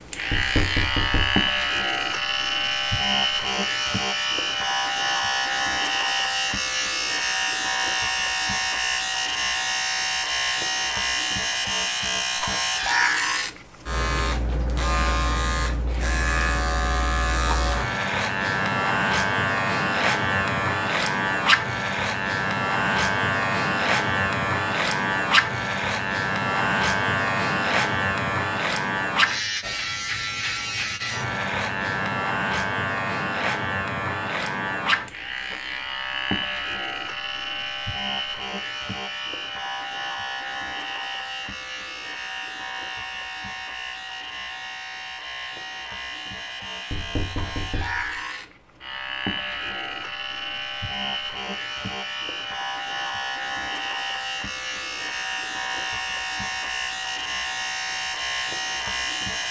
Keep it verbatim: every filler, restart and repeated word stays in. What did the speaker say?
(no speech)